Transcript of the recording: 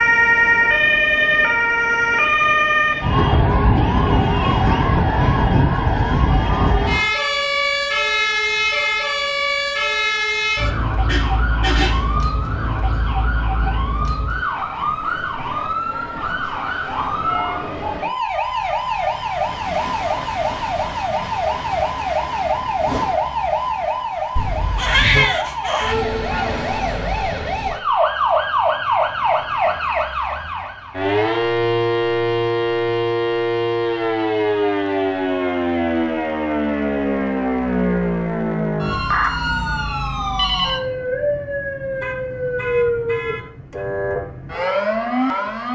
(no speech)